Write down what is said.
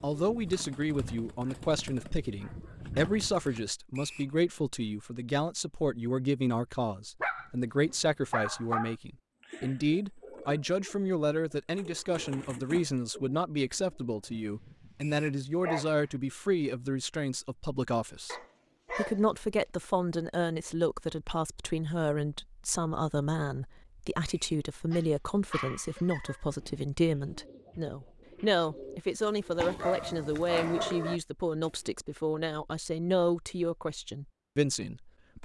Although we disagree with you on the question of picketing, every suffragist must be grateful to you for the gallant support you are giving our cause and the great sacrifice you are making. Indeed, I judge from your letter that any discussion of the reasons would not be acceptable to you, and that it is your desire to be free of the restraints of public office. He could not forget the fond and earnest look that had passed between her and some other man, the attitude of familiar confidence, if not of positive endearment. No, if it's only for the recollection of the way in which you've used the poor knobsticks before now, I say no to your question. Vincent,